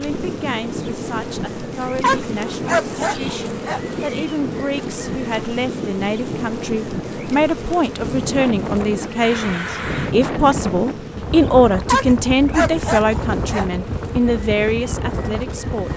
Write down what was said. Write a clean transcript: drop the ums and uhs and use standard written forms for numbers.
Olympic Games was such a thoroughly national institution that even Greeks who had left their native country made a point of returning on these occasions, if possible, in order to contend with their fellow countrymen in the various athletic sports.